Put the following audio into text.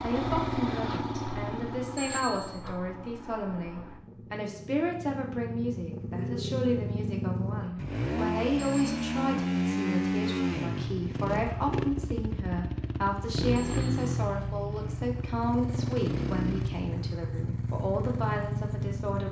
I have often heard that this same hour, said Dorothy solemnly. And if spirits ever bring music, that is surely the music of one. May always try to conceal the tears from the Marquis, for I have often seen her, after she has been so sorrowful, look so calm and sweet when he came into the room, for all the violence of her disorder